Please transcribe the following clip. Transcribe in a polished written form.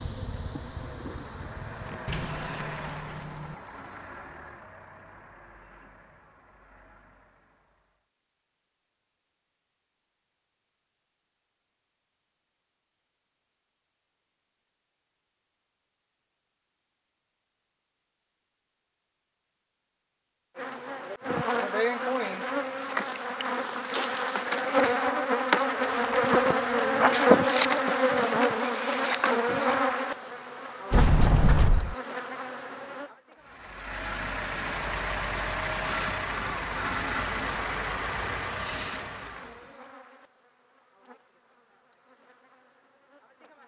They ain't clean.